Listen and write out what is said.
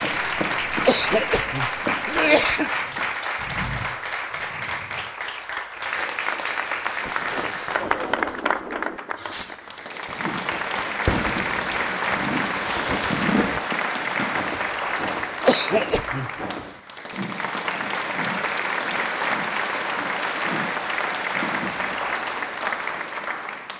(no speech)